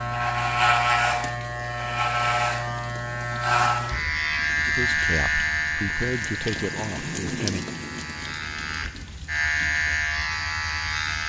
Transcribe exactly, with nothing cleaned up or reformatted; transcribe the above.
It is capped, prepared to take it off with any